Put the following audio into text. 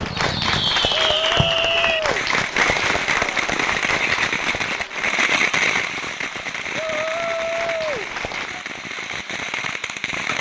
(no speech)